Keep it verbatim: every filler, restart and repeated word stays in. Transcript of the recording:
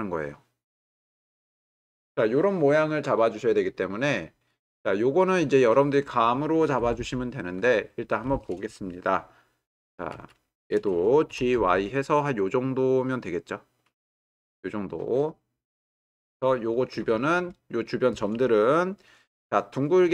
거예요. 자, 요런 모양을 잡아주셔야 되기 때문에 자, 요거는 이제 여러분들이 감으로 잡아주시면 되는데 일단 한번 보겠습니다. 자, 얘도 지 와이 해서 한 요 정도면 되겠죠. 요 정도. 요거 주변은 요 주변 점들은 자, 둥글게